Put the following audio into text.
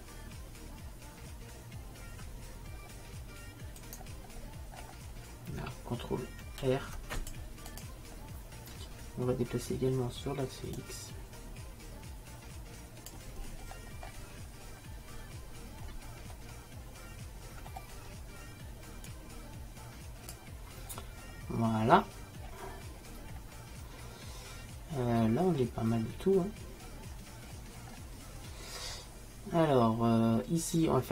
CTRL R. On va déplacer également sur l'axe X. Voilà. Là on est pas mal du tout. Hein. Alors ici on va